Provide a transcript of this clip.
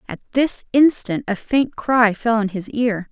At this instant a faint cry fell on his ear.